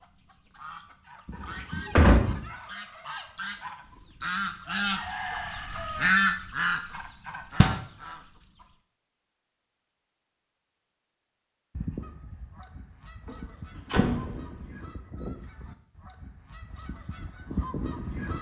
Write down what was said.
(no speech)